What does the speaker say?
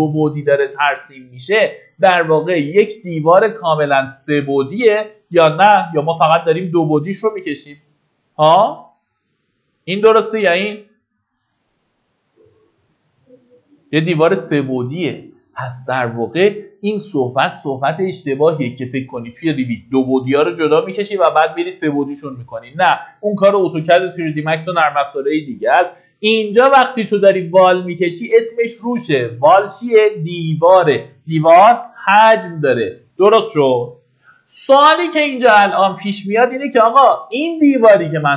2 بعدی داره ترسیم میشه در واقع یک دیوار کاملا 3 بعدیه یا نه، یا ما فقط داریم 2 بعدیش رو میکشیم؟ این درسته یا این؟ یه دیوار 3 بعدیه. پس در واقع این صحبت اشتباهیه که فکر کنی توی ریویت 2 بعدی‌ها رو جدا میکشی و بعد میری 3 بعدیشون میکنی. نه، اون کار اتوکد و 3D Max و نرم افزارهای دیگه است. اینجا وقتی تو داری وال میکشی اسمش روشه. وال چیه؟ دیواره. دیوار حجم داره. درست شد؟ سوالی که اینجا الان پیش میاد اینه که آقا این دیواری که من